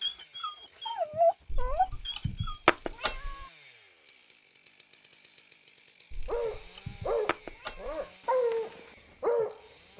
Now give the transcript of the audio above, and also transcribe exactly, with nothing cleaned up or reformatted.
(no speech)